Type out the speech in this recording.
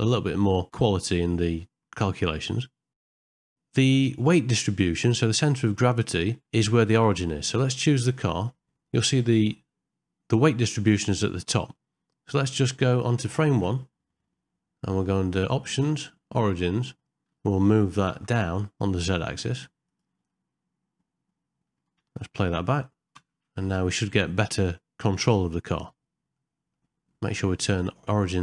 a little bit more quality in the calculations. The weight distribution, so the centre of gravity, is where the origin is. So let's choose the car. You'll see the weight distribution is at the top. So let's just go onto frame 1 and we'll go under options, origins. We'll move that down on the Z axis. Let's play that back. And now we should get better control of the car. Make sure we turn origin